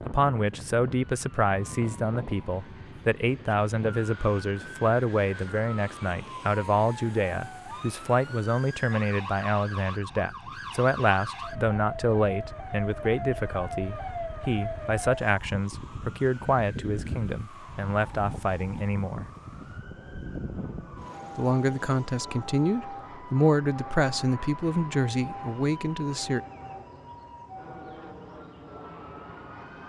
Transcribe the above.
upon which so deep a surprise seized on the people that 8,000 of his opposers fled away the very next night out of all Judea, whose flight was only terminated by Alexander's death. So at last, though not till late, and with great difficulty, he, by such actions, procured quiet to his kingdom, and left off fighting any more. The longer the contest continued, the more did the press and the people of New Jersey awaken to the